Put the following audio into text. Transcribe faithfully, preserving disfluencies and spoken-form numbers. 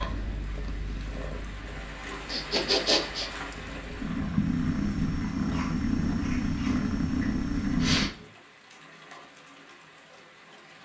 (no speech)